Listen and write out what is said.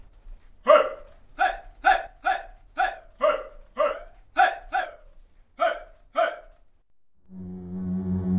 (no speech)